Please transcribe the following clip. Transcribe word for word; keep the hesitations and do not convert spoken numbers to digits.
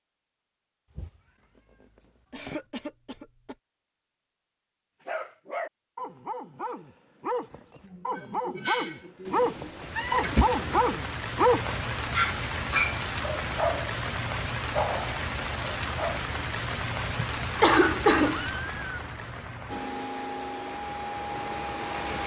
(no speech)